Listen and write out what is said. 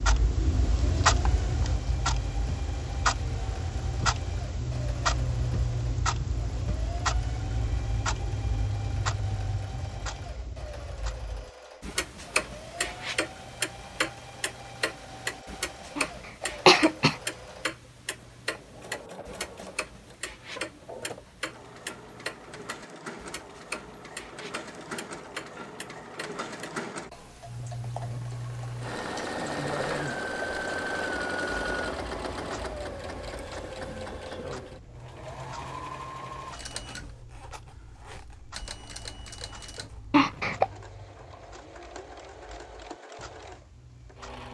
(no speech)